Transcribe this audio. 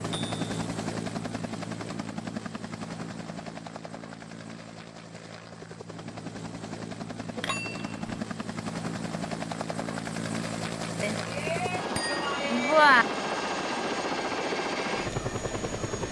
Buah.